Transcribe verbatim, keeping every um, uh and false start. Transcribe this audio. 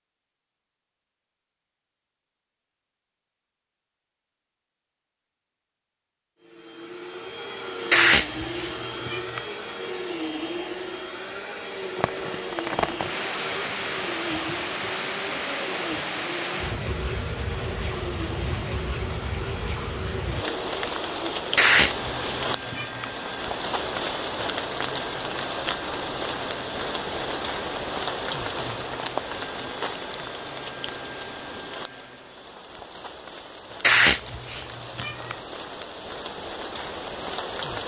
(no speech)